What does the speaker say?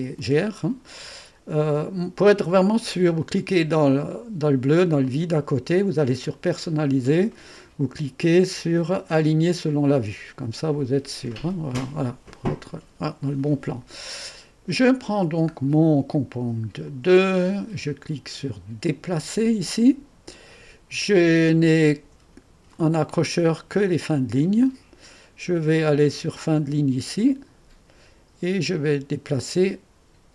gère. Pour être vraiment sûr, vous cliquez dans le bleu, dans le vide à côté, vous allez sur personnaliser, vous cliquez sur aligner selon la vue, comme ça vous êtes sûr, hein, voilà, pour être dans le bon plan. Je prends donc mon compound 2, je clique sur déplacer ici, je n'ai en accrocheur que les fins de ligne, je vais aller sur fin de ligne ici, et je vais déplacer